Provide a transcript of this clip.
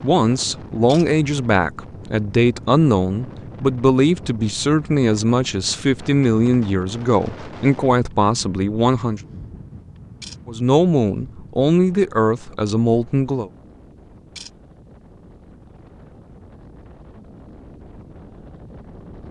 Once, long ages back, a date unknown, but believed to be certainly as much as 50 million years ago, and quite possibly 100, was no moon, only the Earth as a molten globe.